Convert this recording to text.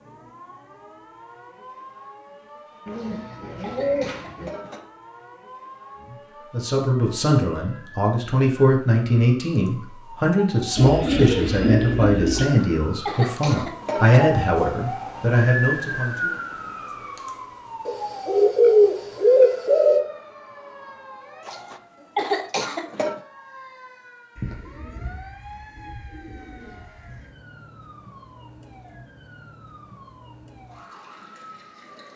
The suburb of Sunderland, August 24, 1918. Hundreds of small fishes identified as sand eels were found. I add, however, that I have notes upon two.